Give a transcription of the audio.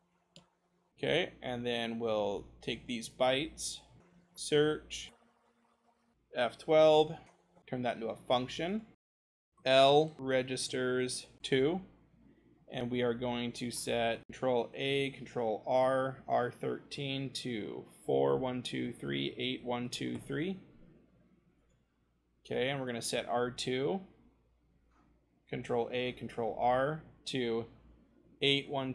Okay, and then we'll take these bytes, search, F12, turn that into a function. L registers 2, and we are going to set Control A, Control R, R13 to 4123 8123. Okay, and we're going to set R2, Control A, Control R to 8123.